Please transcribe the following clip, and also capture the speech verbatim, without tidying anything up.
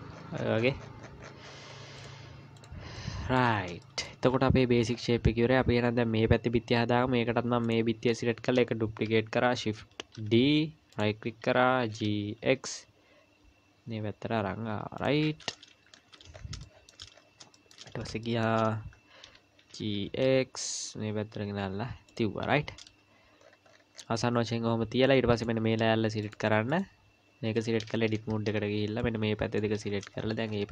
වගේ right එතකොට අපේ බේසික් ෂේප් එක ඉවරයි. අපි එහෙනම් දැන් මේ පැත්තේ බිත්තිය හදාගමු. මේකටත් මම මේ බිත්තිය සිලෙක්ට් කරලා ඒක ඩුප්ලිකේට් කරා shift D right click කරා G X මේ පැත්තට අරන් ආවා right. ඊට පස්සේ ගියා G X මේ පැත්තට ගෙනල්ලා තියුවා right. ආසන්න වශයෙන් කොහොම තියලා ඊට පස්සේ මෙන්න මේ ලෑල්ල සිලෙක්ට් කරන්න. මේක සිලෙක්ට් කරලා edit mode එකට ගිහිල්ලා මෙන්න මේ පැත්තේ දෙක සිලෙක්ට් කරලා දැන්